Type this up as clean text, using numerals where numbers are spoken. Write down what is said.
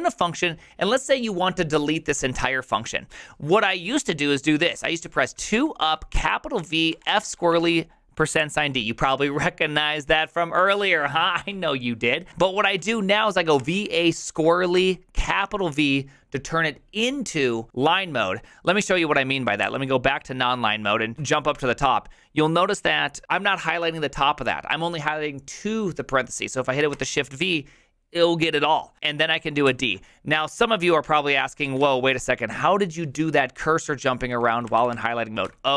a function, and let's say you want to delete this entire function. What I used to do is do this. I used to press 2 up, capital V, F squirrely, %D. You probably recognize that from earlier, huh? I know you did. But what I do now is I go VA squirrely, capital V, to turn it into line mode. Let me show you what I mean by that. Let me go back to non-line mode and jump up to the top. You'll notice that I'm not highlighting the top of that. I'm only highlighting to the parentheses. So if I hit it with the Shift V, it'll get it all. And then I can do a D. Now, some of you are probably asking, whoa, wait a second. How did you do that cursor jumping around while in highlighting mode?